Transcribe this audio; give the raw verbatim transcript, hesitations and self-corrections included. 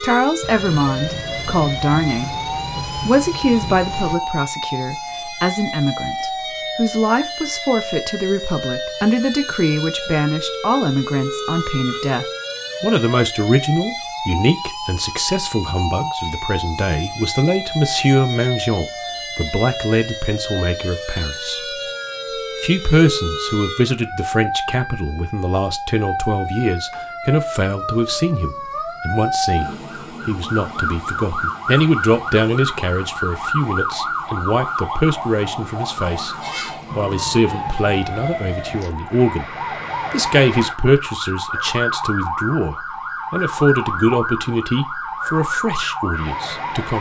Charles Evrémonde, called Darnay, was accused by the public prosecutor as an emigrant, whose life was forfeit to the Republic under the decree which banished all emigrants on pain of death. One of the most original, unique and successful humbugs of the present day was the late Monsieur Mangin, the black-lead pencil maker of Paris. Few persons who have visited the French capital within the last ten or twelve years can have failed to have seen him, and once seen, he was not to be forgotten. Then he would drop down in his carriage for a few minutes and wipe the perspiration from his face while his servant played another overture on the organ. This gave his purchasers a chance to withdraw and afforded a good opportunity for a fresh audience to come.